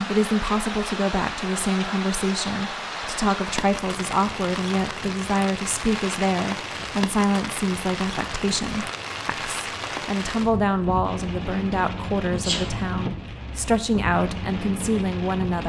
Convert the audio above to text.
It is impossible to go back to the same conversation. To talk of trifles is awkward, and yet the desire to speak is there, and silence seems like affectation. And tumble-down walls of the burned-out quarters of the town, stretching out and concealing one another.